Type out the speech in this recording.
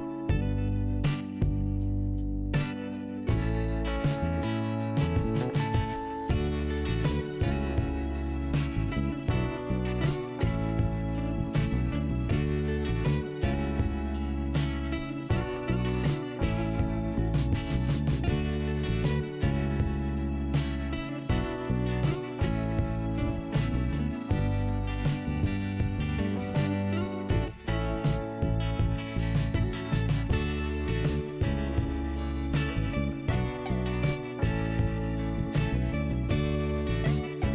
(no speech)